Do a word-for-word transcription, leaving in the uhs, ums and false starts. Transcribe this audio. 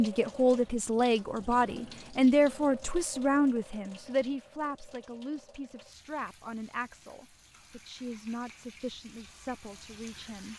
to get hold of his leg or body, and therefore twists round with him so that he flaps like a loose piece of strap on an axle, but she is not sufficiently supple to reach him.